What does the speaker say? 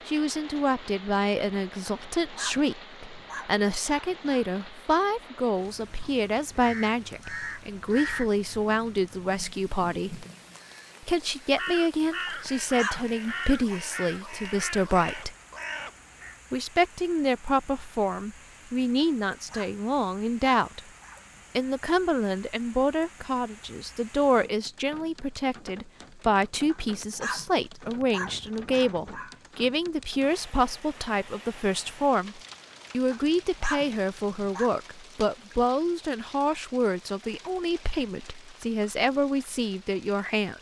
She was interrupted by an exultant shriek, and a second later 5 ghouls appeared as by magic and gleefully surrounded the rescue party. "Can she get me again?" she said, turning piteously to Mr. Bright. Respecting their proper form, we need not stay long in doubt. In the Cumberland and Border cottages, the door is generally protected by 2 pieces of slate arranged in a gable, giving the purest possible type of the first form. You agreed to pay her for her work, but blows and harsh words are the only payment she has ever received at your hands.